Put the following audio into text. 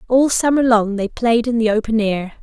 All summer long they played in the open air.